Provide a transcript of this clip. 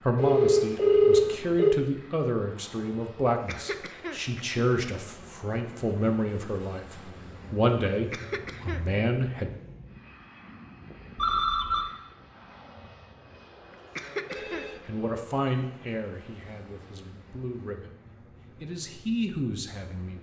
Her modesty was carried to the other extreme of blackness. She cherished a frightful memory of her life. One day, a man had... And what a fine air he had with his blue ribbon. It is he who's having me